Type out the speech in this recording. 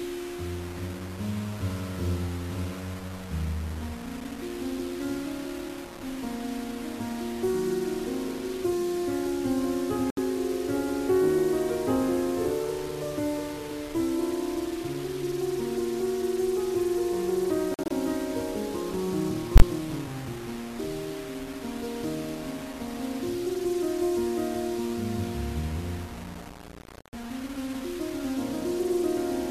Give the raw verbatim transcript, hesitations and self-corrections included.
(no speech)